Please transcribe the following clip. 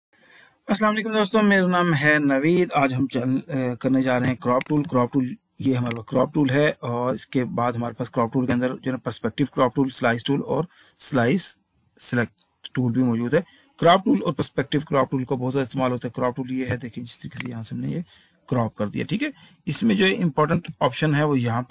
अस्सलाम वालेकुम दोस्तों, मेरा नाम है नवीद। आज हम करने जा रहे हैं क्रॉप टूल। ये हमारे पास क्रॉप टूल है और इसके बाद हमारे पास क्रॉप टूल के अंदर जो है perspective crop tool, slice tool और स्लाइस सिलेक्ट टूल भी मौजूद है। क्रॉप टूल और पर्सपेक्टिव क्रॉप टूल का बहुत ज़्यादा इस्तेमाल होता है। क्रॉप टूल ये है, देखिए जिस तरीके से यहाँ से हमने ये क्रॉप कर दिया, ठीक है। इसमें जो इंपॉर्टेंट ऑप्शन है वो यहाँ